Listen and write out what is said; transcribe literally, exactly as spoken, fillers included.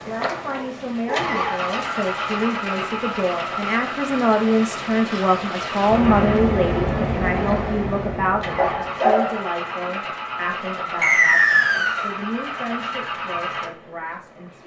Glad to find you so merry, Nicholas, said a cooing voice at the door, and actors and audience turned to welcome a tall, motherly lady who "Can I help you look about?" It was truly delightful acting about that time. So the new friendship flourished like grass and